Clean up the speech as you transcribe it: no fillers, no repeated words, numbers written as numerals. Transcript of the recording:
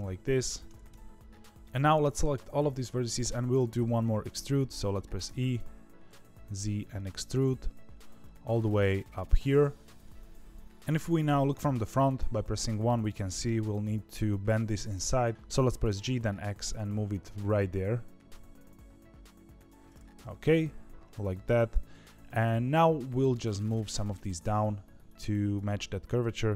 like this. And now let's select all of these vertices and we'll do one more extrude. So let's press E, Z and extrude all the way up here. And if we now look from the front by pressing 1, we can see we'll need to bend this inside. So let's press G then X and move it right there. Okay, like that. And now we'll just move some of these down to match that curvature.